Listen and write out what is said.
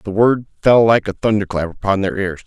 The word fell like a thunderclap upon their ears.